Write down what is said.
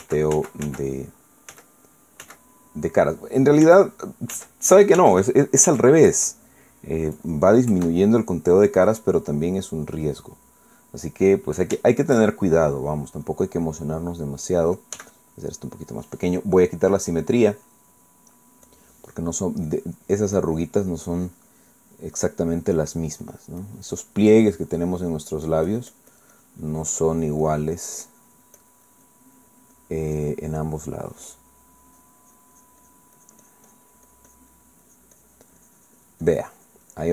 teo de caras. En realidad, sabe que no, es al revés. Va disminuyendo el conteo de caras, pero también es un riesgo. Así que pues hay que tener cuidado, vamos, tampoco hay que emocionarnos demasiado. Voy a hacer esto un poquito más pequeño. Voy a quitar la simetría, porque esas arruguitas no son exactamente las mismas, ¿no? Esos pliegues que tenemos en nuestros labios no son iguales en ambos lados. Vea.